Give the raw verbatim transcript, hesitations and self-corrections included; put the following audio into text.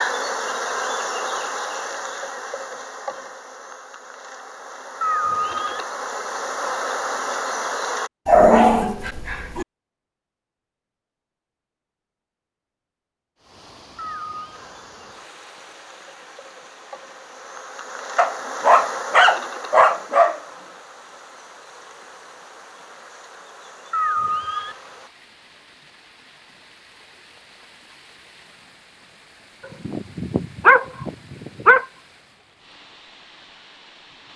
(no speech)